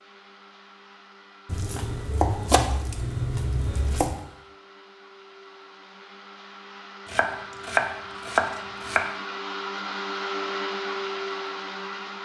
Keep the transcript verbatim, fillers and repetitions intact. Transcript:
(no speech)